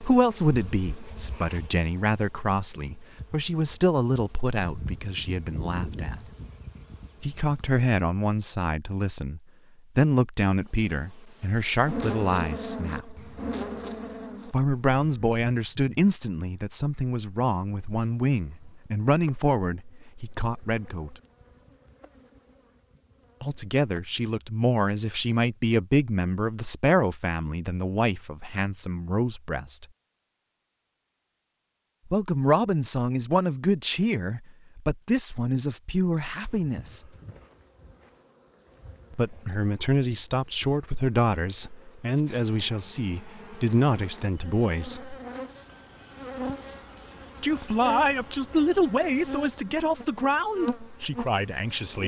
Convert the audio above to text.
"Who else would it be?" sputtered Jenny rather crossly, for she was still a little put out because she had been laughed at. She cocked her head on one side to listen, then looked down at Peter, and her sharp little eyes snapped. Farmer Brown's boy understood instantly that something was wrong with one wing, and running forward, he caught Redcoat. Altogether she looked more as if she might be a big member of the Sparrow family than the wife of handsome Rosebreast. "Welcome Robin's song is one of good cheer, but this one is of pure happiness." But her maternity stopped short with her daughters, and, as we shall see, did not extend to boys. "Do you fly up just a little way so as to get off the ground?" she cried anxiously.